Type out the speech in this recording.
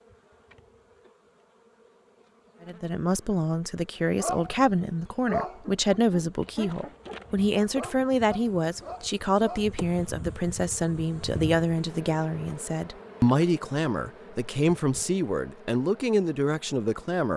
That it must belong to the curious old cabinet in the corner, which had no visible keyhole. When he answered firmly that he was, she called up the appearance of the Princess Sunbeam to the other end of the gallery and said, "Mighty clamor that came from seaward, and looking in the direction of the clamor,